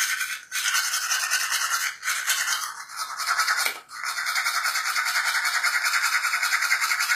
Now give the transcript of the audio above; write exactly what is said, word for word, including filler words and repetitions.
(no speech)